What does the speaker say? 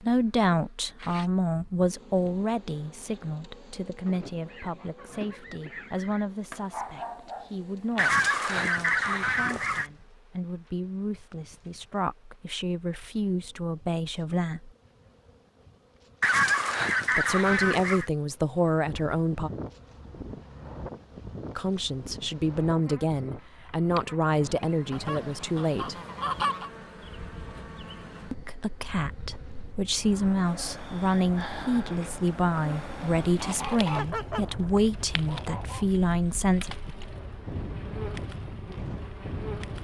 No doubt Armand was already signalled to the Committee of Public Safety as one of the suspects. He would not be allowed to leave Franklin and would be ruthlessly struck if she refused to obey Chauvelin. But surmounting everything was the horror at her own conscience should be benumbed again, and not rise to energy till it was too late. Like a cat which sees a mouse running heedlessly by, ready to spring, yet waiting with that feline sense